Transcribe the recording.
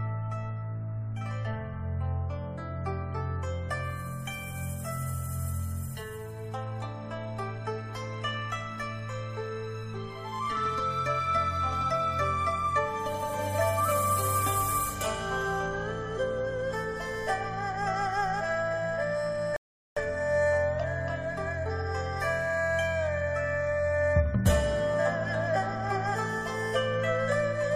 (no speech)